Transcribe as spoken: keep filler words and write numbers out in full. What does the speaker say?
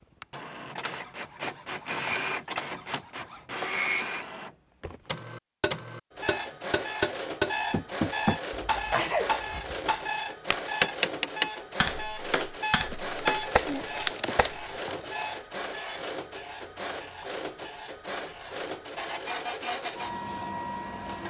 (no speech)